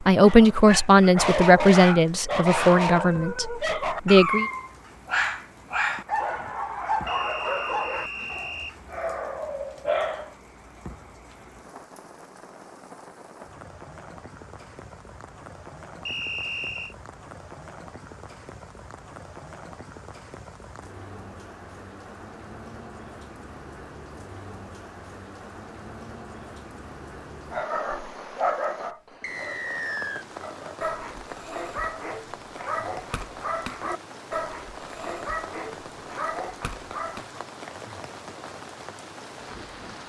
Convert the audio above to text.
I opened correspondence with the representatives of a foreign government. They agreed.